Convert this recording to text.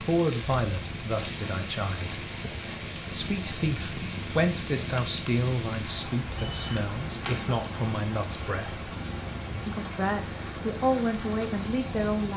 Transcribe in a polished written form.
poured violet thus did I chide: "Sweet thief, whence didst thou steal thy sweet that smells, If not from my love's breath?" "Because bad, they all went away and lived their own lives.